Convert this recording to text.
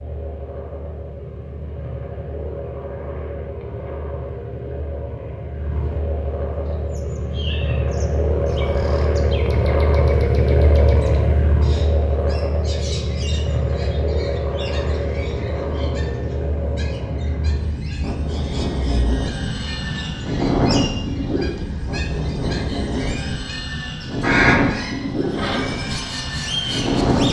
(no speech)